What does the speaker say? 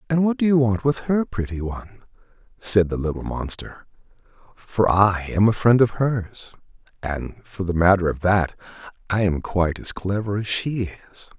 "And what do you want with her, pretty one?" said the little monster. "For I am a friend of hers, and for the matter of that, I am quite as clever as she is."